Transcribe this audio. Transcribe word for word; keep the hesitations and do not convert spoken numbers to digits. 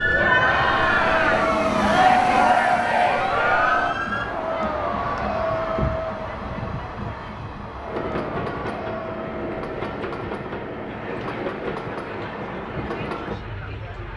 (no speech)